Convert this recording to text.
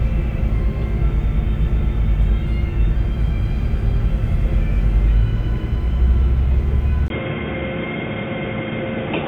(no speech)